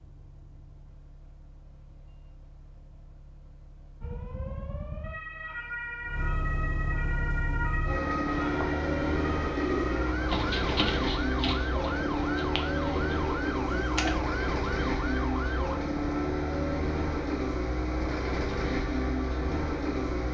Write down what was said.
(no speech)